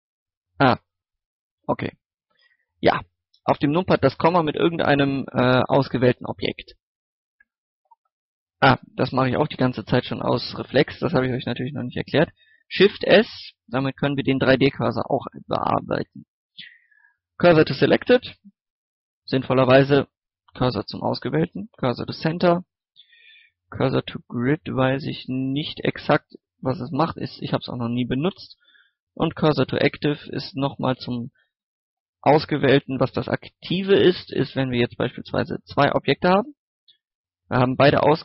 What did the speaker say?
Okay. Ja, auf dem Numpad das Komma mit irgendeinem ausgewählten Objekt. Das mache ich auch die ganze Zeit schon aus Reflex, das habe ich euch natürlich noch nicht erklärt. Shift S, damit können wir den 3D-Cursor auch bearbeiten. Cursor to Selected, sinnvollerweise Cursor zum Ausgewählten, Cursor to Center, Cursor to Grid weiß ich nicht exakt, was es macht, ich habe es auch noch nie benutzt. Und Cursor to Active ist nochmal zum Ausgewählten, was das Aktive ist, wenn wir jetzt beispielsweise zwei Objekte haben. Wir haben beide